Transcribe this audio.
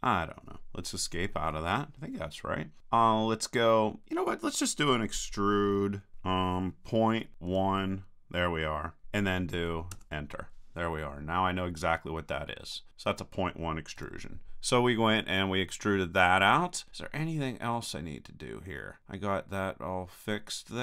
I don't know. Let's escape out of that. I think that's right. Let's go, you know what? Let's just do an extrude 0.1. There we are. And then do enter. There we are. Now I know exactly what that is. So that's a 0.1 extrusion. So we went and we extruded that out. Is there anything else I need to do here? I got that all fixed there.